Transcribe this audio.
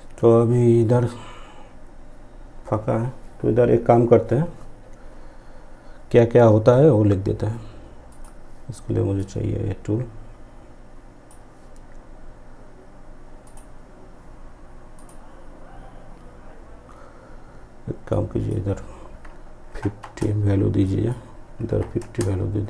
तो अभी इधर फंका है, तो इधर एक काम करते हैं, क्या क्या होता है वो लिख देते हैं। इसके लिए मुझे चाहिए ये टूल, एक काम कीजिए, इधर 50 वैल्यू दीजिए, इधर 50 वैल्यू दे